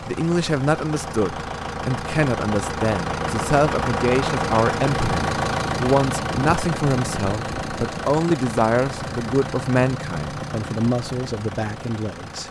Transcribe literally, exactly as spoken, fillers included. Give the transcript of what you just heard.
The English have not understood and cannot understand the self-abnegation of our emperor, who wants nothing for himself, but only desires the good of mankind. And for the muscles of the back and legs.